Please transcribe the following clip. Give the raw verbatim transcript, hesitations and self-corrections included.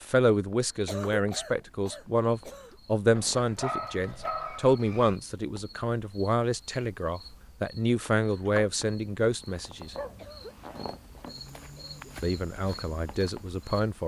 fellow with whiskers and wearing spectacles, one of, of them scientific gents, told me once that it was a kind of wireless telegraph, that newfangled way of sending ghost messages. Even alkali desert was a pine forest.